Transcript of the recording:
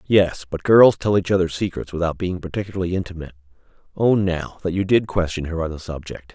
Yes, but girls tell each other secrets without being particularly intimate. Own now that you did question her on the subject.